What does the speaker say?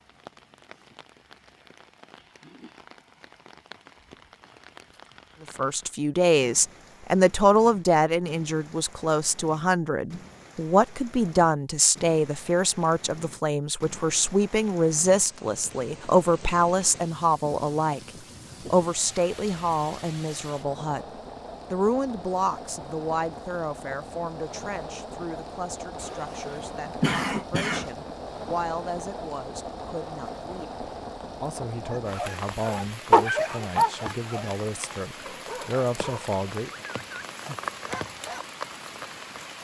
The first few days, and the total of dead and injured was close to 100. What could be done to stay the fierce march of the flames which were sweeping resistlessly over palace and hovel alike, over stately hall and miserable hut? The ruined blocks of the wide thoroughfare formed a trench through the clustered structures that conflagration, wild as it was, could not leap. Also he told Arthur how Balin, the worshipful knight, shall give the dolorous stroke, whereof shall fall great